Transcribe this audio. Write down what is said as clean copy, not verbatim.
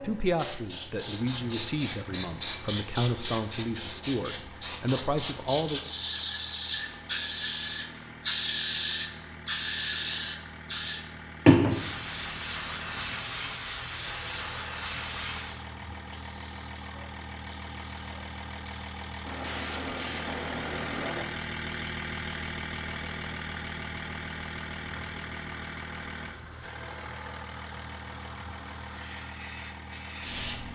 2 piastres that Luigi receives every month from the Count of San Felice's steward, and the price of all the...